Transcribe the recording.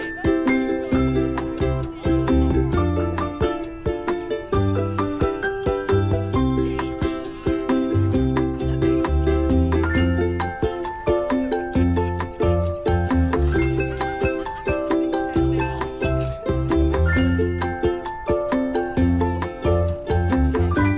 (no speech)